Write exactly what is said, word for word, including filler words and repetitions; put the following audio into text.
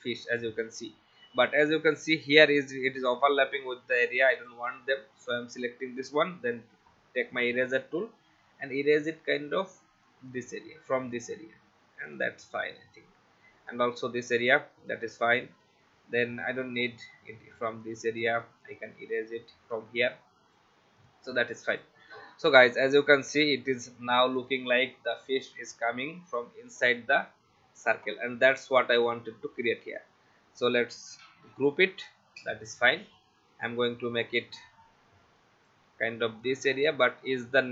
fish, as you can see. But as you can see here is it is overlapping with the area. I don't want them, so I am selecting this one, then take my eraser tool and erase it kind of this area, from this area, and that's fine I think. And also this area, that is fine. Then I don't need it from this area, I can erase it from here, so that is fine. So guys, as you can see, it is now looking like the fish is coming from inside the circle, and that's what I wanted to create here. So let's group it, that is fine. I'm going to make it kind of this area, but is the